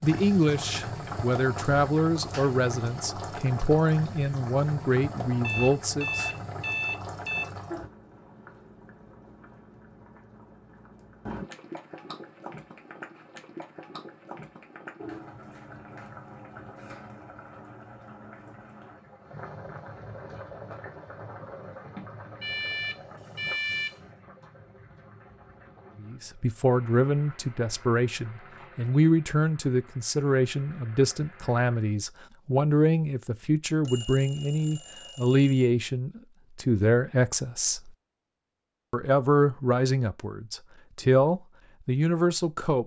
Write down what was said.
The English, whether travellers or residents, came pouring in one great revulsive before driven to desperation, and we returned to the consideration of distant calamities, wondering if the future would bring any alleviation to their excess, forever rising upwards, till the universal cope